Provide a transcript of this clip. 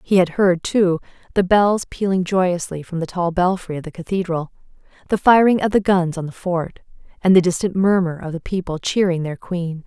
He had heard, too, the bells pealing joyously from the tall belfry of the cathedral, the firing of the guns on the fort, and the distant murmur of the people cheering their queen.